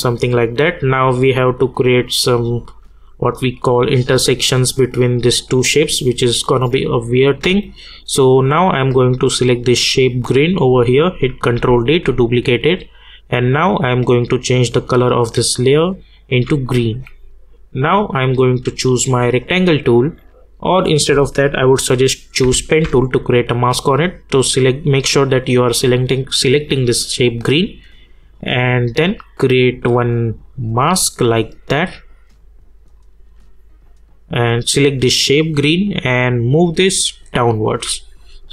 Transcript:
something like that. Now we have to create some what we call intersections between these two shapes, which is gonna be a weird thing. So now I'm going to select this shape green over here, hit Ctrl D to duplicate it, and now I'm going to change the color of this layer into green. Now I'm going to choose my rectangle tool, or instead of that I would suggest choose pen tool to create a mask on it. So make sure that you are selecting this shape green, and then create one mask like that, and select this shape green and move this downwards.